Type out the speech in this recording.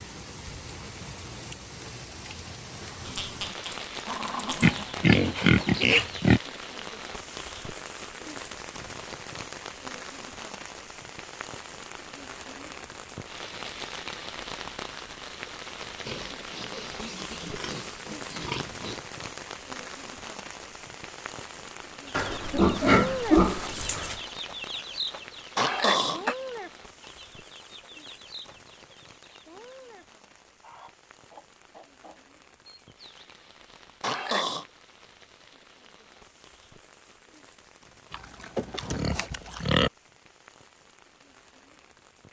(no speech)